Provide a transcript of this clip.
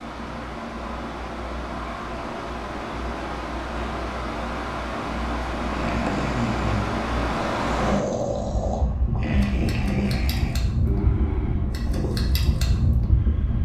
(no speech)